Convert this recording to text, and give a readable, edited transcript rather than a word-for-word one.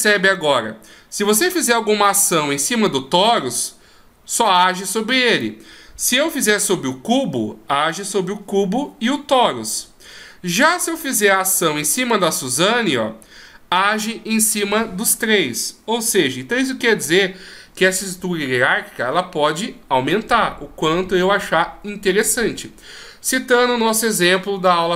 percebe agora? Se você fizer alguma ação em cima do torus, só age sobre ele. Se eu fizer sobre o cubo, age sobre o cubo e o torus. Já se eu fizer a ação em cima da Suzane, ó, age em cima dos três. Ou seja, então isso quer dizer que essa estrutura hierárquica ela pode aumentar, o quanto eu achar interessante. Citando o nosso exemplo da aula